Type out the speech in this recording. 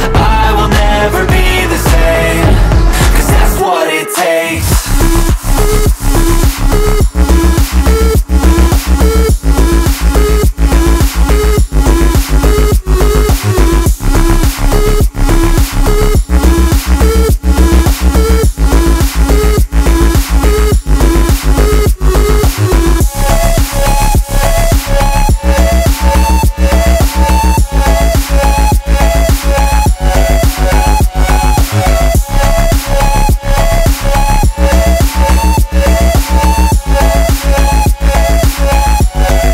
I will never be the same, 'cause that's what it takes.